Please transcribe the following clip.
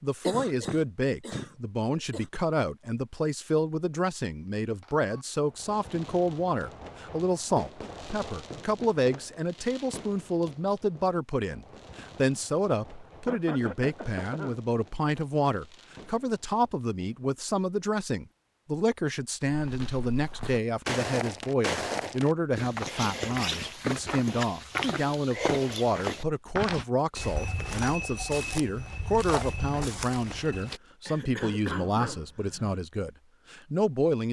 The fillet is good baked. The bone should be cut out and the place filled with a dressing made of bread soaked soft in cold water, a little salt, pepper, a couple of eggs, and a tablespoonful of melted butter put in. Then sew it up, put it in your bake pan with about a pint of water. Cover the top of the meat with some of the dressing. The liquor should stand until the next day after the head is boiled, in order to have the fat rise and skimmed off. In a gallon of cold water, put a quart of rock salt, an ounce of saltpeter, quarter of a pound of brown sugar. Some people use molasses, but it's not as good. No boiling